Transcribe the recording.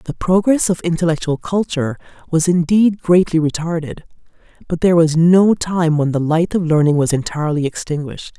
The progress of intellectual culture was indeed greatly retarded, but there was no time when the light of learning was entirely extinguished.